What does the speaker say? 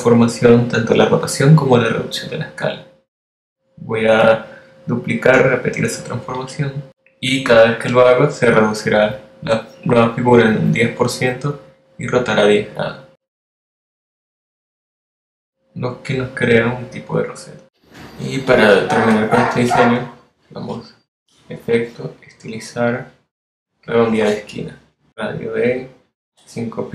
formación tanto la rotación como la reducción de la escala. Voy a duplicar, repetir esa transformación y cada vez que lo haga se reducirá la nueva figura en un 10% y rotará 10 grados, lo que nos crea un tipo de roseta. Y para terminar con este diseño, vamos a Efecto, Estilizar, redondear esquina, radio de 5 pi.